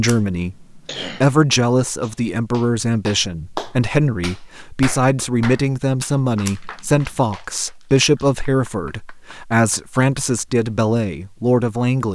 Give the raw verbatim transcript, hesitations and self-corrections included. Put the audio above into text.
Germany, ever jealous of the emperor's ambition, and Henry, besides remitting them some money, sent Fox, Bishop of Hereford, as Francis did Bellay, Lord of Langley.